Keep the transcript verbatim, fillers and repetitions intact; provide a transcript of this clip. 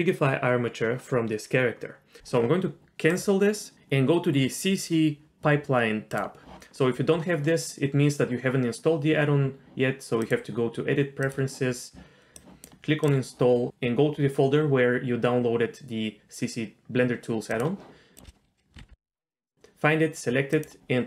Pigify armature from this character. So I'm going to cancel this and go to the C C pipeline tab. So if you don't have this, it means that you haven't installed the add-on yet. So you have to go to Edit Preferences, click on Install, and go to the folder where you downloaded the C C Blender Tools add-on. Find it, select it, and